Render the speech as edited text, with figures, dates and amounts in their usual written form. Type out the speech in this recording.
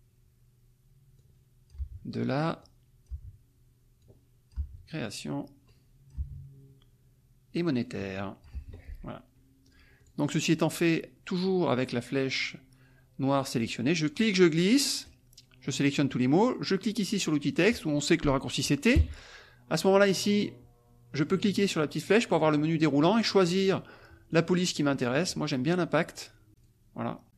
de la création et monétaire. Voilà. Donc ceci étant fait, toujours avec la flèche noire sélectionnée, je clique, je glisse, je sélectionne tous les mots, je clique ici sur l'outil texte où on sait que le raccourci c'était. À ce moment-là ici, je peux cliquer sur la petite flèche pour avoir le menu déroulant et choisir la police qui m'intéresse. Moi j'aime bien l'impact. Voilà.